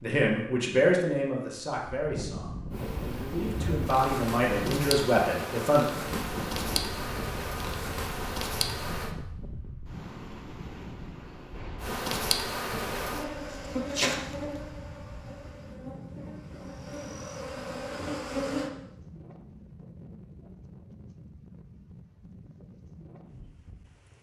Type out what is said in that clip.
The hymn, which bears the name of the Sakvari song, is believed to embody the might of Indra's weapon, the thunder.